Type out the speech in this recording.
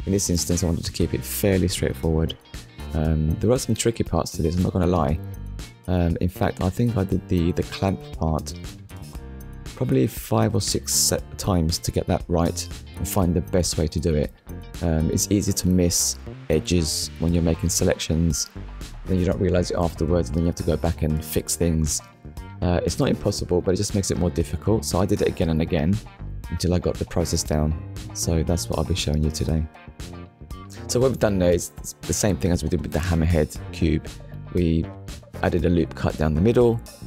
In this instance I wanted to keep it fairly straightforward. There are some tricky parts to this, I'm not going to lie. In fact, I think I did the clamp part probably 5 or 6 times to get that right and find the best way to do it. It's easy to miss edges when you're making selections, then you don't realize it afterwards, and then you have to go back and fix things. It's not impossible, but it just makes it more difficult, so I did it again and again until I got the process down. So that's what I'll be showing you today. So what we've done there is the same thing as we did with the hammerhead cube. We added a loop cut down the middle,